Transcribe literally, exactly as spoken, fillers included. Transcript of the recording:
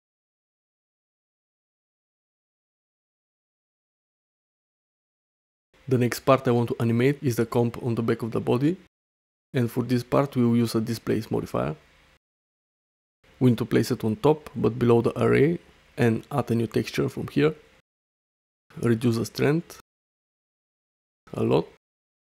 The next part I want to animate is the comp on the back of the body, and for this part we will use a displace modifier. We need to place it on top but below the array and add a new texture from here. Reduce the strength a lot